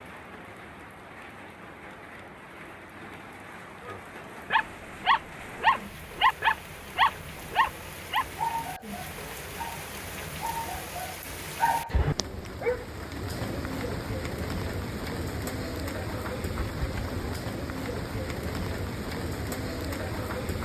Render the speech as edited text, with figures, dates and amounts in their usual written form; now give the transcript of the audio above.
(no speech)